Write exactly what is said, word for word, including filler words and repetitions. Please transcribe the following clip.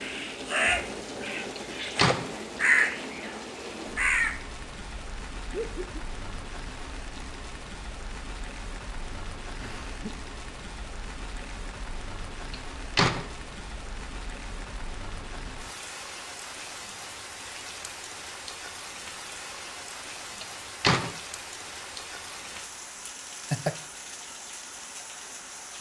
(no speech)